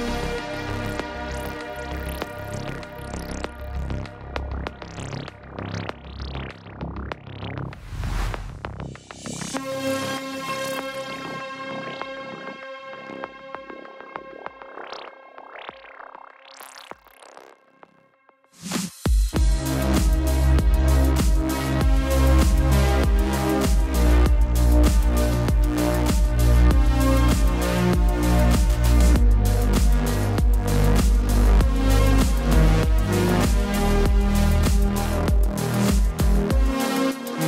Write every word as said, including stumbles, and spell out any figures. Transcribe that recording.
(no speech)